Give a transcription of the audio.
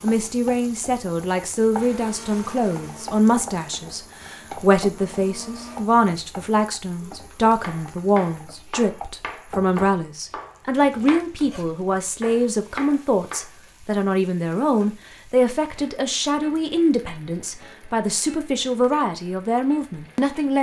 Misty rain settled like silvery dust on clothes, on mustaches, wetted the faces, varnished the flagstones, darkened the walls, dripped from umbrellas. And like real people who are slaves of common thoughts that are not even their own, they affected a shadowy independence by the superficial variety of their movement. Nothing less